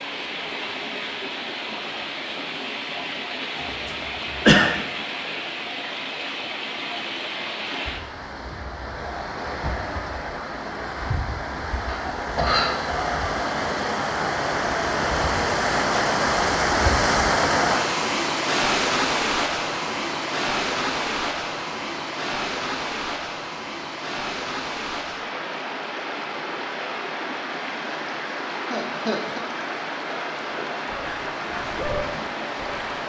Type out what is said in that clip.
(no speech)